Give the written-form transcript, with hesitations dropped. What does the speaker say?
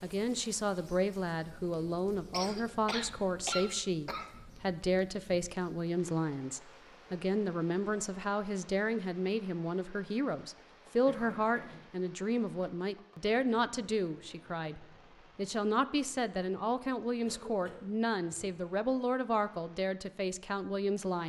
Again she saw the brave lad who, alone of all her father's court save she, had dared to face Count William's lions. Again the remembrance of how his daring had made him one of her heroes filled her heart, and a dream of what might dared not to do, she cried. It shall not be said that in all Count William's court none save the rebel Lord of Arkell dared to face Count William's lion.